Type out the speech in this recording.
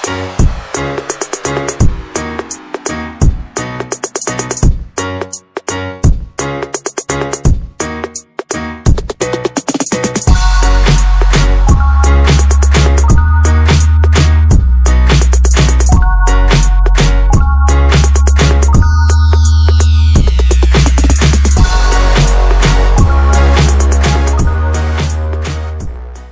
(no speech)